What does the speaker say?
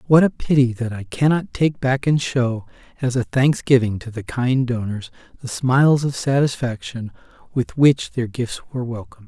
What a pity that I cannot take back and show, as a thanksgiving to the kind donors, the smiles of satisfaction with which their gifts were welcomed.